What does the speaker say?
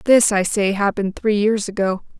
This, I say, happened 3 years ago.